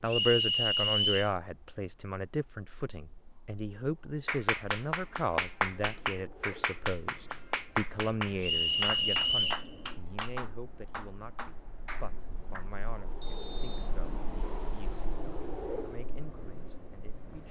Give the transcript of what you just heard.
Alibert's attack on Andrea had placed him on a different footing, and he hoped this visit had another cause than that he had at first supposed. The calumniator is not yet punished, and he may hope that he will not be, but, on my honor, if he thinks so, he is so. Make inquiries, and if we